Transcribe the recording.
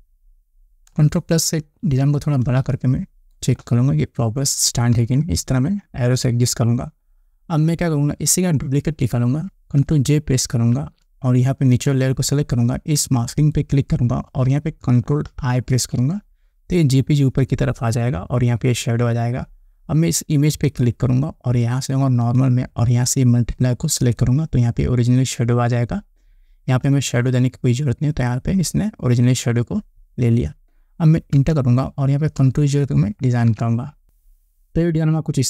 Ctrl+ से design को थोड़ा बड़ा करके मैं चेक करूँगा कि प्रॉपर स्टैंड है कि नहीं। इस तरह मैं एरो से एडजस्ट करूँगा। अब मैं क्या करूँगा, इसी का डुप्लीकेट निकालूंगा, Ctrl+J प्रेस करूँगा और यहाँ पे नीचे लेयर को सेलेक्ट करूँगा, इस मास्किंग पे क्लिक करूँगा और यहाँ पे Ctrl+I प्रेस करूँगा तो ये JPG ऊपर की तरफ आ जाएगा और यहाँ पे शेडो आ जाएगा। अब मैं इस इमेज पे क्लिक करूँगा और यहाँ से नॉर्मल में और यहाँ से मल्टीप्लाई को सिलेक्ट करूँगा तो यहाँ पे ओरिजिनल शेडो आ जाएगा। यहाँ पे हमें शेडो देने की कोई ज़रूरत नहीं, तो यहाँ पे इसने ओरिजिनल शेडो को ले लिया। अब मैं इंटर करूँगा और यहाँ पे Ctrl+J मैं डिज़ाइन करूँगा तो ये डिज़ाइन हमारा कुछ इस